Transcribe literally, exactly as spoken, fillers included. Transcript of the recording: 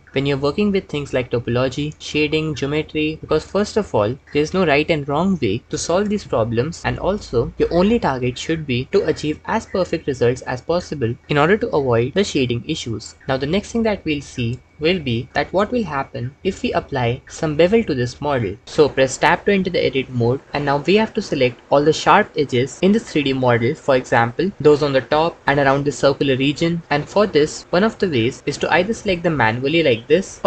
when you're working with things like topology, shading, geometry, because first of all, there's no right and wrong way to solve these problems, and also your only target should be to achieve as perfect results as possible in order to avoid the shading issues. Now the next thing that we'll see will be that what will happen if we apply some bevel to this model. So press tab to enter the edit mode, and now we have to select all the sharp edges in this three D model, for example those on the top and around the circular region, and for this one of the ways is to either select them manually like this